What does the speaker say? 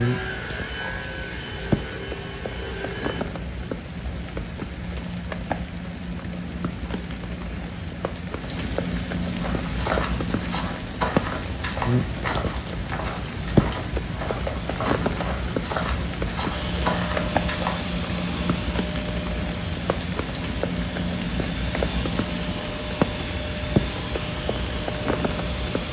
(no speech)